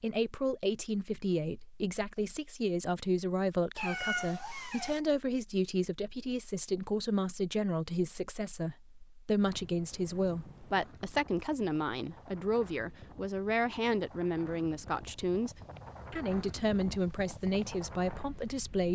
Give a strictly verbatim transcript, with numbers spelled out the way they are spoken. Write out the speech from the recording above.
In April eighteen fifty-eight, exactly six years after his arrival at Calcutta, he turned over his duties of Deputy Assistant Quartermaster General to his successor, though much against his will. But a second cousin of mine, a drovier, was a rare hand at remembering the Scotch tunes. Canning, determined to impress the natives by a pomp and display